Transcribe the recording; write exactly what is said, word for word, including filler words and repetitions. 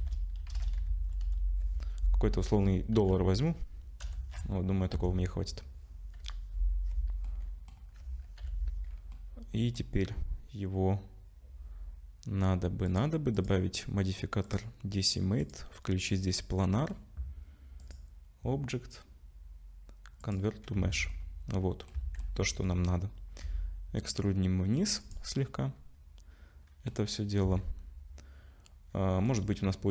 Какой-то условный доллар возьму. Вот, думаю, такого мне хватит. И теперь его надо бы, надо бы добавить модификатор Decimate, включить здесь планар, Object, Convert to Mesh. Вот то, что нам надо. Экструднем вниз слегка это все дело. Может быть, у нас